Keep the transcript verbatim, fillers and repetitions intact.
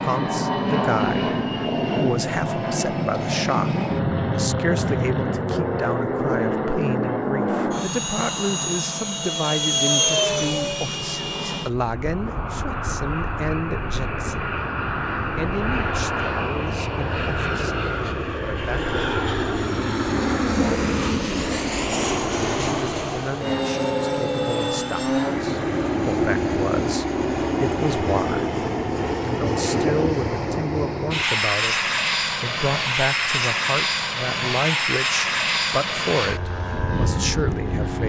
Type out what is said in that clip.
Hans, the guide, who was half upset by the shock, was scarcely able to keep down a cry of pain and grief. The department is subdivided into three offices, Lagen, Flotsam, and Jetson, and in each there is an officer. But that was capable of stopping us. The fact was, it was wide, and though still with a tingle of warmth about it, it brought back to the heart that life which, but for it, must surely have failed.